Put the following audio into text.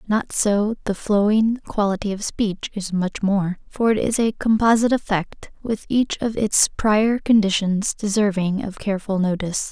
Not so, the flowing quality of speech is much more, for it is a composite effect, with each of its prior conditions deserving of careful notice.